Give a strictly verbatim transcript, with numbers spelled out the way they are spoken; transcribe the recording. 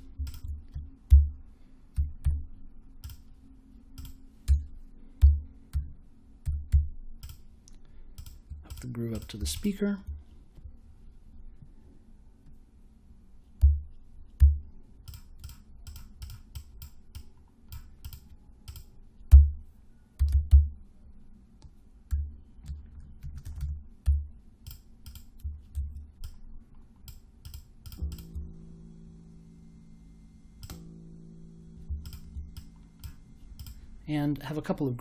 Hook the groove up to the speaker. And have a couple of